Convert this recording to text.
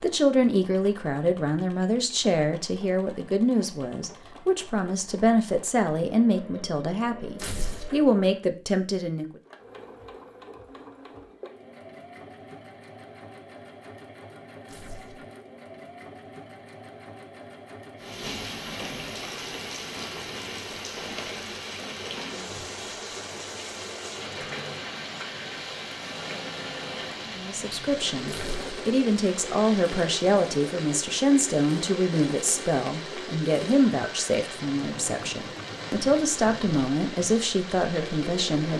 The children eagerly crowded round their mother's chair to hear what the good news was, which promised to benefit Sally and make Matilda happy. He will make the tempted iniquity. Subscription. It even takes all her partiality for Mr. Shenstone to remove its spell and get him vouchsafed from the reception. Matilda stopped a moment, as if she thought her confession had